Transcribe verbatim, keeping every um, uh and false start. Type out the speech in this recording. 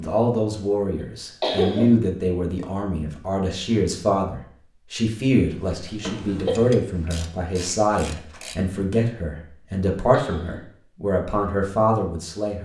all those warriors and knew that they were the army of Ardashir's father. She feared lest he should be diverted from her by his sire and forget her and depart from her, whereupon her father would slay her.